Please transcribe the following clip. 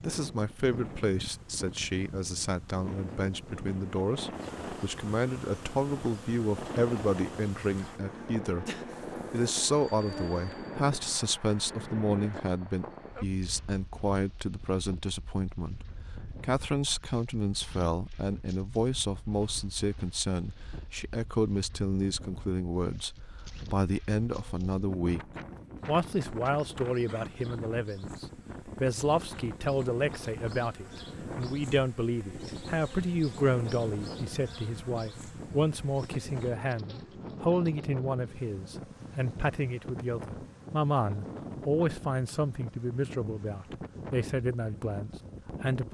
"This is my favorite place," said she as they sat down on a bench between the doors, which commanded a tolerable view of everybody entering at either. "It is so out of the way." Past suspense of the morning had been eased and quiet to the present disappointment. Catherine's countenance fell, and in a voice of most sincere concern, she echoed Miss Tilney's concluding words, "By the end of another week." What's this wild story about him and the Levins? Veslovsky told Alexei about it, and we don't believe it. "How pretty you've grown, Dolly," he said to his wife, once more kissing her hand, holding it in one of his, and patting it with the other. "Maman always finds something to be miserable about," they said in that glance, and